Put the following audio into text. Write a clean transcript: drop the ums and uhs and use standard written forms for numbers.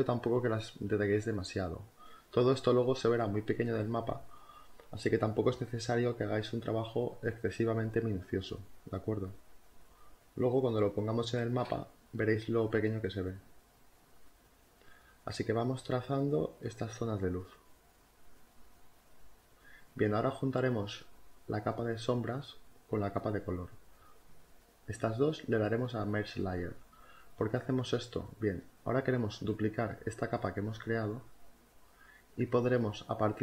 tampoco que las detalléis demasiado. Todo esto luego se verá muy pequeño del mapa, así que tampoco es necesario que hagáis un trabajo excesivamente minucioso, ¿de acuerdo? Luego cuando lo pongamos en el mapa veréis lo pequeño que se ve. Así que vamos trazando estas zonas de luz. Bien, ahora juntaremos la capa de sombras con la capa de color. Estas dos le daremos a Merge Layer. ¿Por qué hacemos esto? Bien, ahora queremos duplicar esta capa que hemos creado y podremos a partir